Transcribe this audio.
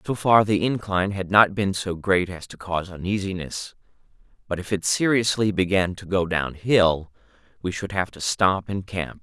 So far, the incline had not been so great as to cause uneasiness, but if it seriously began to go downhill, we should have to stop and camp.